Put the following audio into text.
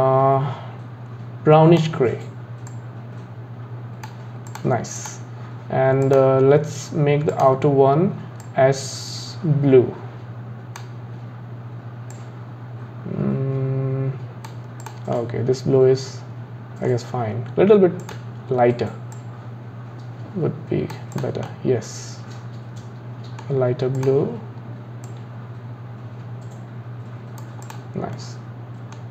brownish gray. Nice. And let's make the outer one as blue. Okay, this blue is, I guess, fine. Little bit lighter would be better. Yes, a lighter blue. Nice.